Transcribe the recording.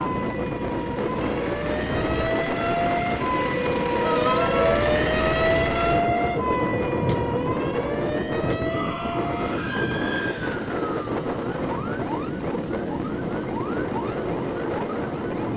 (no speech)